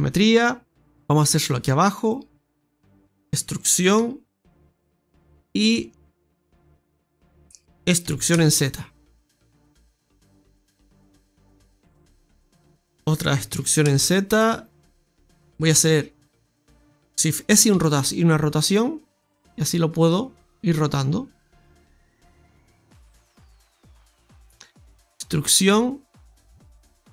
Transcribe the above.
Geometría. Vamos a hacerlo aquí abajo. Extrusión. Y extrusión en Z. Otra extrusión en Z. Voy a hacer Shift S y una rotación. Y así lo puedo ir rotando. Extrusión.